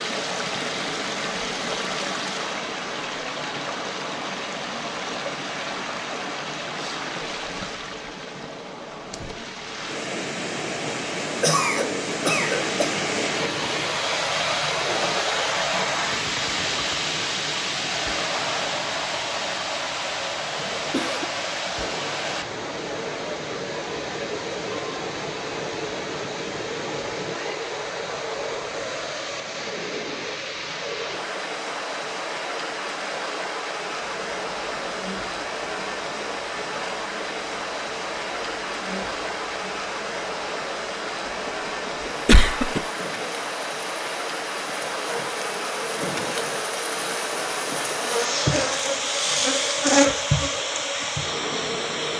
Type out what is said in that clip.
(no speech)